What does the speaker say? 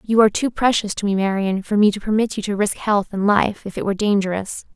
You are too precious to me, Marion, for me to permit you to risk health and life if it were dangerous.